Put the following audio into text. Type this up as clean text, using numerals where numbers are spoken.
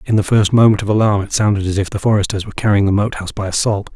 In the first moment of alarm, it sounded as if the foresters were carrying the moat house by assault.